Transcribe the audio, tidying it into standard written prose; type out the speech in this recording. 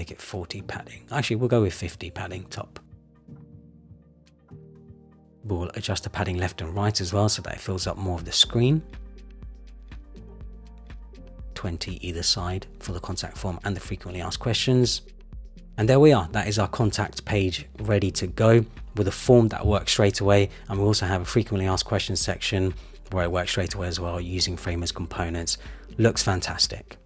Make it 40 padding. Actually, we'll go with 50 padding top. We'll adjust the padding left and right as well so that it fills up more of the screen. 20 either side for the contact form and the frequently asked questions. And there we are. That is our contact page ready to go with a form that works straight away. And we also have a frequently asked questions section where it works straight away as well using Framers components. Looks fantastic.